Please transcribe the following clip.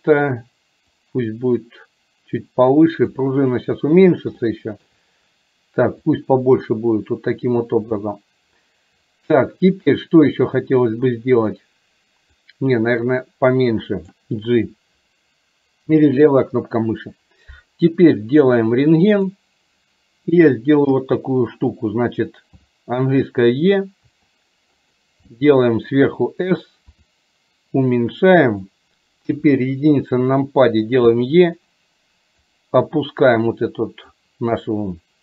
Пусть будет чуть повыше. Пружина сейчас уменьшится еще. Так, пусть побольше будет. Вот таким вот образом. Так, теперь что еще хотелось бы сделать? Не, наверное, поменьше. G. Или левая кнопка мыши. Теперь делаем рентген. И я сделаю вот такую штуку. Значит, английское E. Делаем сверху S. Уменьшаем. Теперь единица на нампаде делаем E. Опускаем вот эту нашу